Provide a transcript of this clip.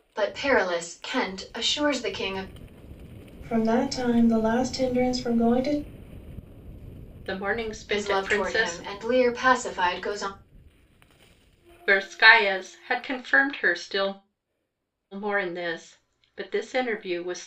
But Perilous, Kent, assures the king of... From that time, the last hindrance from going to... The morning spent at Princess... Him, and Lear pacified goes on... Verskaya's had confirmed her still more in this, but this interview was